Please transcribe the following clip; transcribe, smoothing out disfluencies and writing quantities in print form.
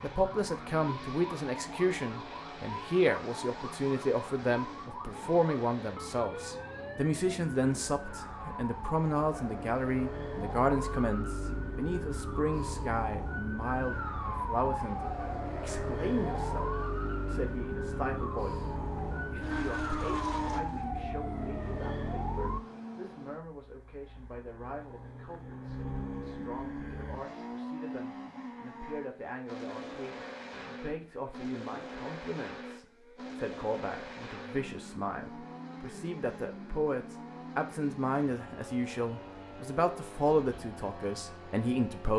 The populace had come to witness an execution, and here was the opportunity offered them of performing one themselves. The musicians then supped, and the promenades and the gallery and the gardens commenced. Beneath a spring sky, mild and flower scented. "Explain yourself," said he in a stifled voice. "If you are paid, why do you show me that paper?" This murmur was occasioned by the arrival of the culprits. A strong team of artists preceded them and appeared at the angle of the arcade. "I beg to offer you my compliments," said Kohlberg with a vicious smile. Perceived that the poet, absent-minded as usual, was about to follow the two talkers, and he interposed.